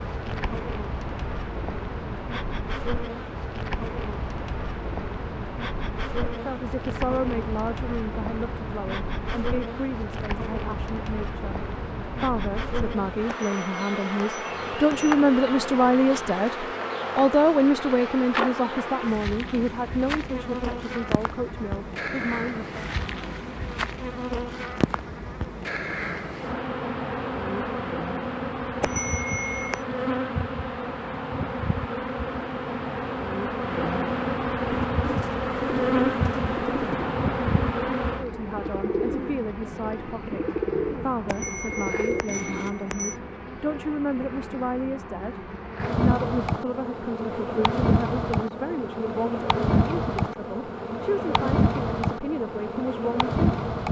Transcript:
I felt as if the sorrow made larger room for her love to flow in, and gave breathing space to her passionate nature. "Father," said Maggie, laying her hand on his, "don't you remember that Mr Riley is dead? Although, when Mr Wakem entered his office that morning, he had had no intention of purchasing Dorlcote Mill, his mind was set on he had on, and to feel in his side pocket. Father," said Maggie, laying her hand on his, "don't you remember that Mr Riley is dead?" Now that Mrs Tulliver had come to the conclusion that her husband was very much in the wrong to bring her into this trouble, she was inclined to think that his opinion of Wakem was wrong too.